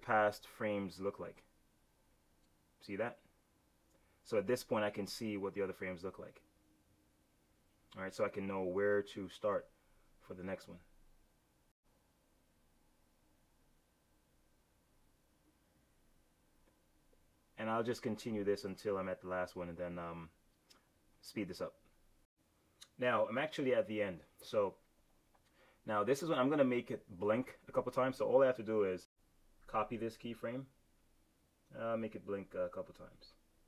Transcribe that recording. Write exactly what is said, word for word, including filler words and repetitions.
past frames look like. See that? So at this point I can see what the other frames look like. Alright, so I can know where to start for the next one. And I'll just continue this until I'm at the last one and then um, speed this up. Now I'm actually at the end. So now this is when I'm going to make it blink a couple times. So all I have to do is copy this keyframe, uh, make it blink a couple times.